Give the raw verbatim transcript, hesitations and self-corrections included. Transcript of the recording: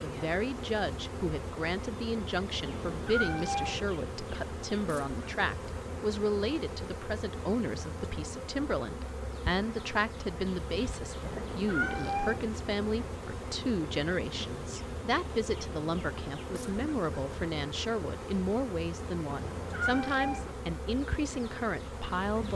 The very judge who had granted the injunction forbidding Mister Sherwood to cut timber on the tract was related to the present owners of the piece of timberland, and the tract had been the basis of a feud in the Perkins family for two generations. That visit to the lumber camp was memorable for Nan Sherwood in more ways than one. Sometimes an increasing current piled